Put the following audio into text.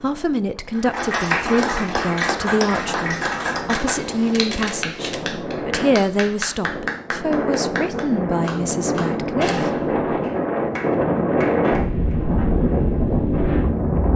Half a minute conducted them through the pump yard to the archway, opposite Union Passage, but here they were stopped. "It was written by Mrs. Radcliffe."